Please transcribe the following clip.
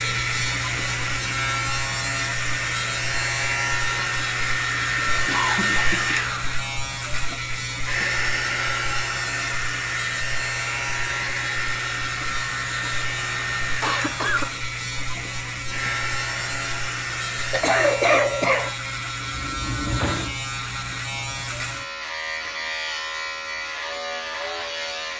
(no speech)